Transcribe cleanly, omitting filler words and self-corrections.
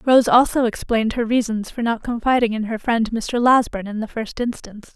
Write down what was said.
Rose also explained her reasons for not confiding in her friend Mr. Lasburn in the first instance.